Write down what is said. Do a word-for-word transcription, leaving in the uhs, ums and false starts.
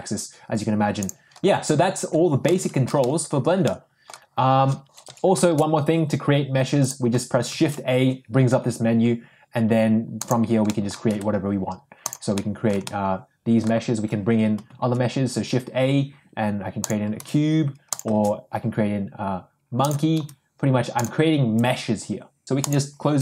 axis, as you can imagine. Yeah, so that's all the basic controls for Blender. Um, also, one more thing, to create meshes, we just press Shift A, brings up this menu, and then from here we can just create whatever we want. So we can create uh, these meshes, we can bring in other meshes, so Shift A, and I can create in a cube, or I can create in a monkey. Pretty much I'm creating meshes here. So we can just close